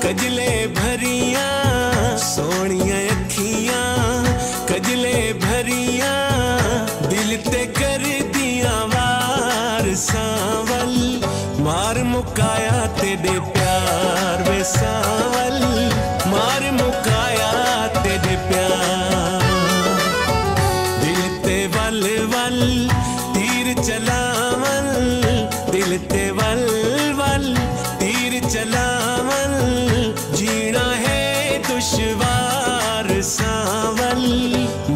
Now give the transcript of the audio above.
कजले भरिया सोनिया अखियां, कजले भरिया दिल ते कर दिया वार सांवल, मार मुकाया तेरे प्यार वे सांवल, मार मुकाया तेरे प्यार। दिल ते वल वल तीर चलावल, दिल ते वल वल तीर चलावल, जीना है दुश्वार सांवल।